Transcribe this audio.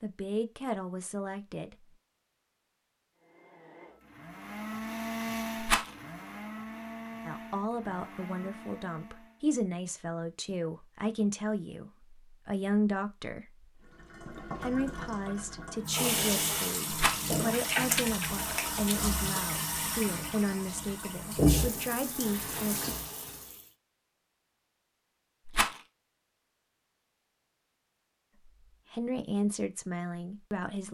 The big kettle was selected. Now all about the wonderful Dump. He's a nice fellow too, I can tell you. A young doctor. Henry paused to chew his food, but it had been a buck, and it was loud, clear, and unmistakable, with dried beef and Henry answered, smiling about his